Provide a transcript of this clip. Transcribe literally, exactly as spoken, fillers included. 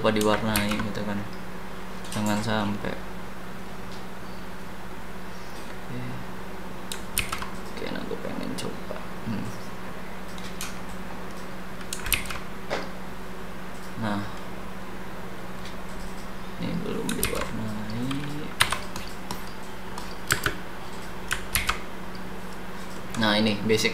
apa diwarnai gitu kan, jangan sampai. Oke, oke, nah gue pengen coba. Hmm. Nah, ini belum diwarnai. Nah ini basic